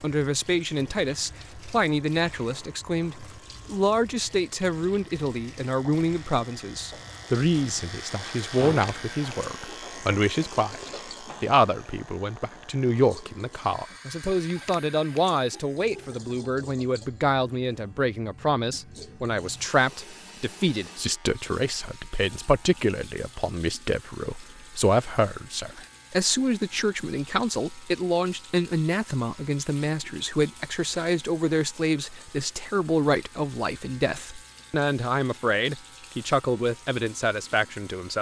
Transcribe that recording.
Under Vespasian and Titus, Pliny the naturalist exclaimed, "Large estates have ruined Italy and are ruining the provinces." The reason is that he's worn out with his work and wishes quiet. The other people went back to New York in the car. I suppose you thought it unwise to wait for the Bluebird when you had beguiled me into breaking a promise, when I was trapped, defeated. Sister Teresa depends particularly upon Miss Devereux, so I've heard, sir. As soon as the church met in council, it launched an anathema against the masters who had exercised over their slaves this terrible right of life and death. And I'm afraid, he chuckled with evident satisfaction to himself,